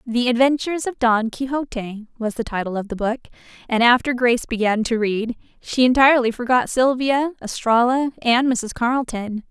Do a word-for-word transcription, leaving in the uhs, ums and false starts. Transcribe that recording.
The Adventures of Don Quixote was the title of the book, and after Grace began to read, she entirely forgot Sylvia, Estralla, and Missus Carleton.